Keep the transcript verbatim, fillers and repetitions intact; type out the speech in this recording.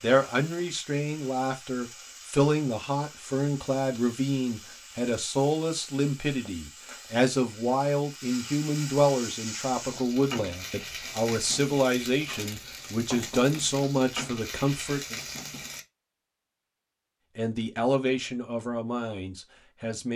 Their unrestrained laughter, filling the hot fern-clad ravine, had a soulless limpidity, as of wild, inhuman dwellers in tropical woodland. Our civilization, which has done so much for the comfort and the elevation of our minds, has made